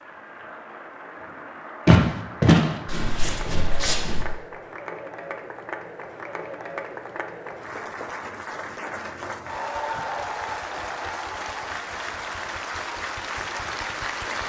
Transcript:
(no speech)